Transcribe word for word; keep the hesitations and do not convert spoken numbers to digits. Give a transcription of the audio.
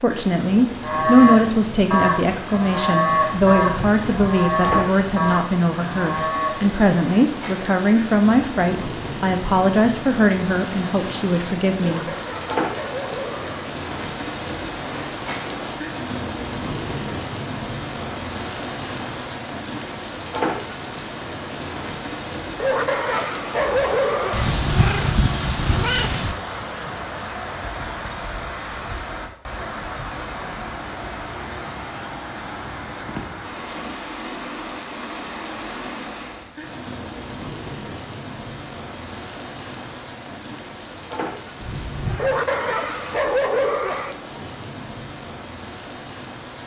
Fortunately, no notice was taken of the exclamation, though it was hard to believe that her words had not been overheard, and presently, recovering from my fright, I apologized for hurting her and hoped she would forgive me.